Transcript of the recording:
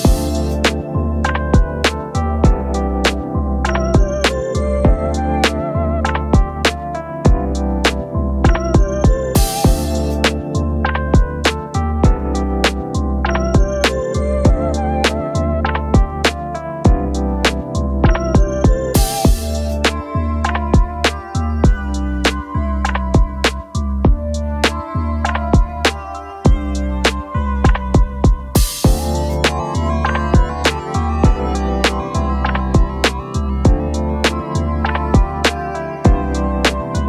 (no speech)